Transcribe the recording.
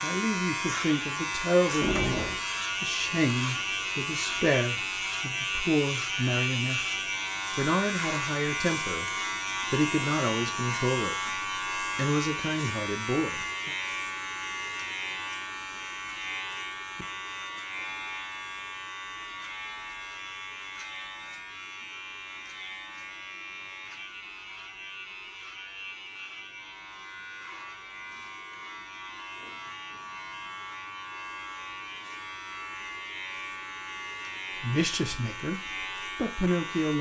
I leave you to think of the terrible grief, the shame, the despair of the poor marionette. Bernard had a higher temper, but he could not always control it, and was a kind-hearted boy. Mischief maker, but Pinocchio